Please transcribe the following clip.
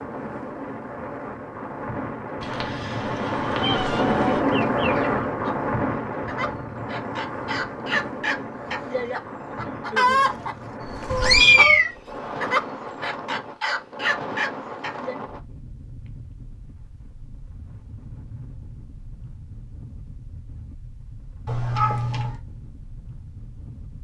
(no speech)